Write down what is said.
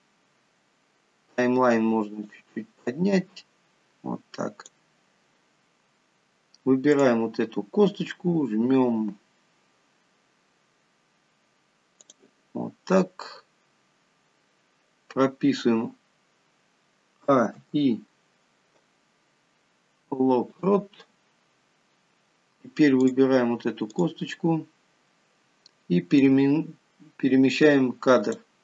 Таймлайн можно чуть-чуть поднять. Вот так. Выбираем вот эту косточку, жмем вот так. Прописываем А и локрот. Теперь выбираем вот эту косточку и перемещаем кадр.